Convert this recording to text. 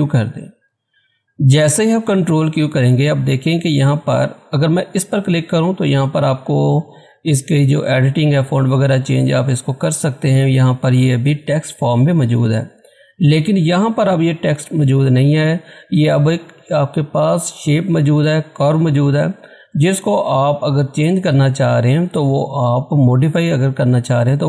कर दें। जैसे ही आप कंट्रोल क्यू करेंगे आप देखें कि यहाँ पर अगर मैं इस पर क्लिक करूँ तो यहाँ पर आपको इसकी जो एडिटिंग है फ़ॉन्ट वगैरह चेंज आप इसको कर सकते हैं। यहाँ पर ये अभी टेक्स्ट फॉर्म में मौजूद है, लेकिन यहाँ पर अब ये टेक्स्ट मौजूद नहीं है। ये अब एक आपके पास शेप मौजूद है, कर्व मौजूद है, जिसको आप अगर चेंज करना चाह रहे हैं तो वो आप मॉडिफाई अगर करना चाह रहे हैं तो